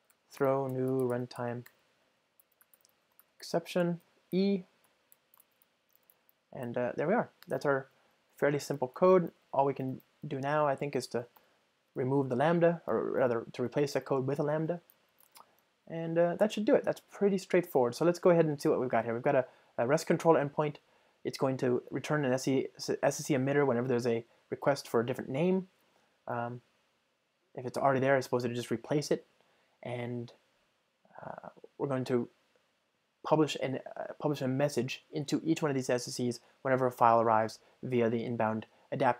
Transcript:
throw new runtime exception E, and there we are. That's our fairly simple code. All we can do now, I think, is to remove the lambda, or rather to replace that code with a lambda, and that should do it. That's pretty straightforward. So let's go ahead and see what we've got here. We've got a REST control endpoint. It's going to return an SSE emitter whenever there's a request for a different name. If it's already there, I suppose it'll just replace it, and we're going to publish a message into each one of these SSEs whenever a file arrives via the inbound adapter.